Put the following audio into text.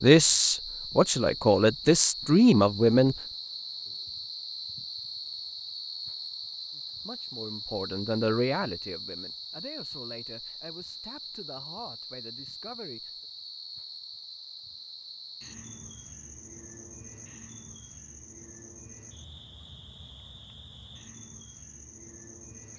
This, what shall I call it, this stream of women much more important than the reality of women. A day or so later, I was stabbed to the heart by the discovery.